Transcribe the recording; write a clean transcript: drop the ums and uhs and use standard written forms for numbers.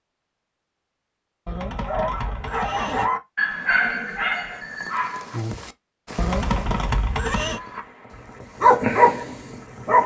Mhm.